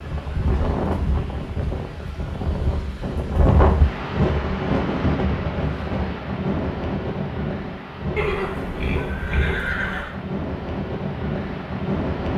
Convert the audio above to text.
(no speech)